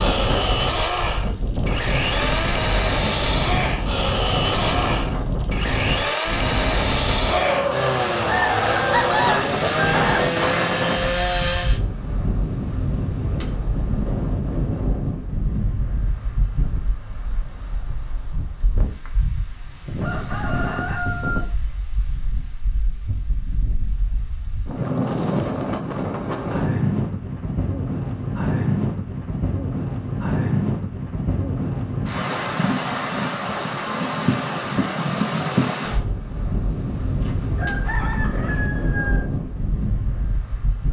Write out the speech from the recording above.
(no speech)